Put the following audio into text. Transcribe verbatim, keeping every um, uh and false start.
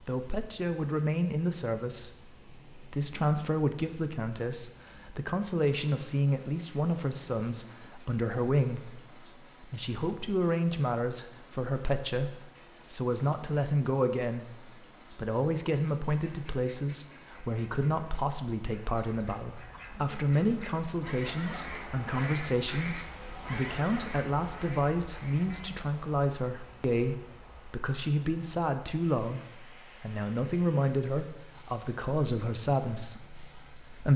Though Pétya would remain in the service, this transfer would give the countess the consolation of seeing at least one of her sons under her wing, and she hoped to arrange matters for her Pétya so as not to let him go again, but always get him appointed to places where he could not possibly take part in a battle. After many consultations and conversations, the count at last devised means to tranquilize her. Gay, because she had been sad too long, and now nothing reminded her of the cause of her sadness.